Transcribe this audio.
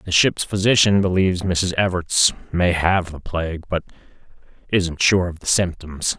The ship's physician believes Mrs. Everts may have the plague, but isn't sure of the symptoms.